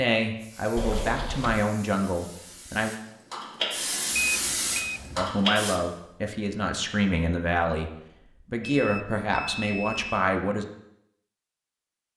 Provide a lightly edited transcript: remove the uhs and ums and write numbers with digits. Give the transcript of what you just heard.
Today, I will go back to my own jungle, and welcome my love, if he is not screaming in the valley. Bagheera, perhaps, may watch by what is